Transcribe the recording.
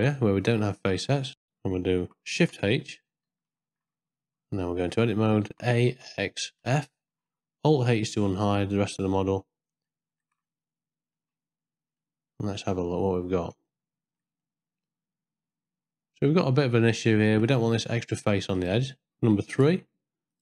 where we don't have face sets, and we'll do Shift H, and then we'll go into edit mode, AXF, Alt H to unhide the rest of the model. And let's have a look what we've got. So we've got a bit of an issue here. We don't want this extra face on the edge. Number 3,